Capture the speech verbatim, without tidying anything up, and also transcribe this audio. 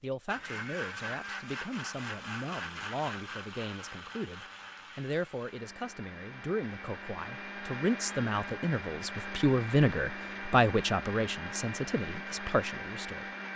The olfactory nerves are apt to become somewhat numbed long before the game is concluded, and therefore it is customary, during the kokwai, to rinse the mouth at intervals with pure vinegar, by which operation sensitivity is partially restored.